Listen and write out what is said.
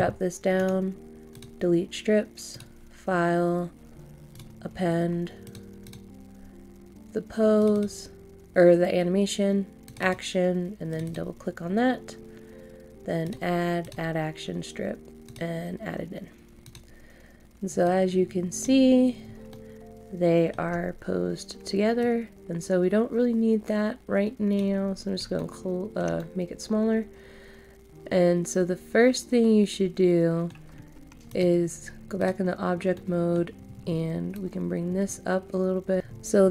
Drop this down, delete strips, file, append, the pose, or the animation, action, and then double click on that, then add action strip, and add it in. And so as you can see, they are posed together, and so we don't really need that right now, so I'm just going to make it smaller. And so the first thing you should do is go back into object mode, and we can bring this up a little bit. So